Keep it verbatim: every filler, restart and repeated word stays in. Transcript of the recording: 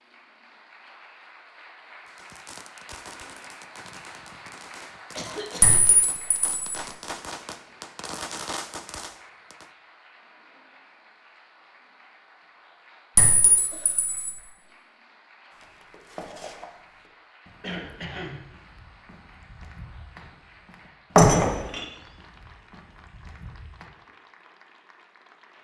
(no speech)